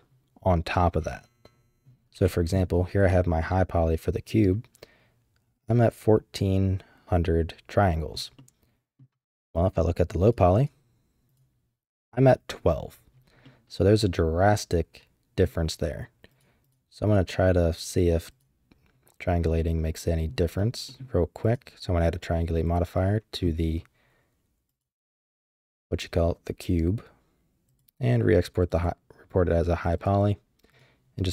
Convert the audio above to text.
on top of that. So for example, here I have my high poly for the cube. I'm at 1400 triangles. Well, if I look at the low poly, I'm at 12. So there's a drastic difference there. So I'm going to try to see if triangulating makes any difference real quick. So I'm going to add a triangulate modifier to the, the cube, and re-export report it as a high poly.